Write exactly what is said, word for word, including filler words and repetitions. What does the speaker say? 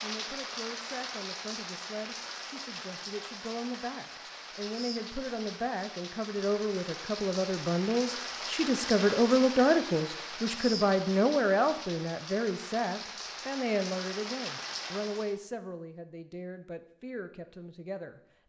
When they put a clothes sack on the front of the sled, he suggested it should go on the back. And when they had put it on the back and covered it over with a couple of other bundles, she discovered overlooked articles which could abide nowhere else but in that very sack, and they unloaded again. Run away severally had they dared, but fear kept them together,